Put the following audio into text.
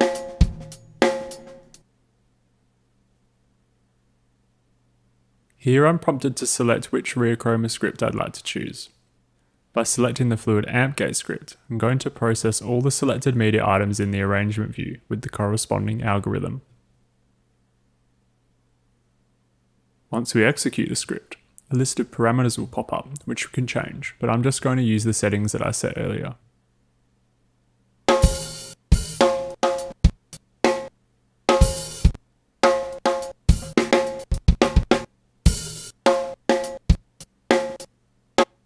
Here I'm prompted to select which Riachroma script I'd like to choose. By selecting the Fluid AmpGate script, I'm going to process all the selected media items in the arrangement view with the corresponding algorithm. Once we execute the script, a list of parameters will pop up, which we can change, but I'm just going to use the settings that I set earlier.